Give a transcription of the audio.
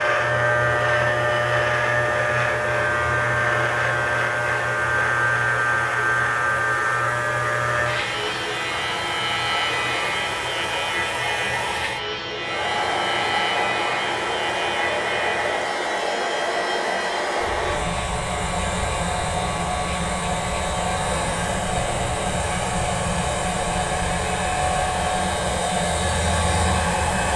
(no speech)